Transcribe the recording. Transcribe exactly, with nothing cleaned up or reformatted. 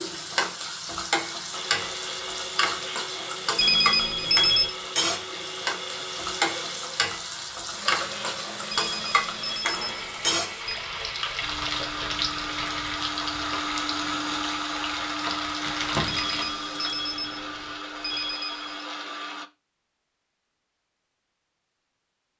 (no speech)